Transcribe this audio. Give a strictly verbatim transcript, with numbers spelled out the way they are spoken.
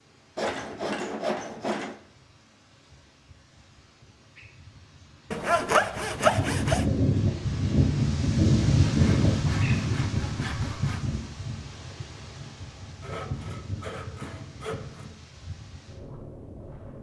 (no speech)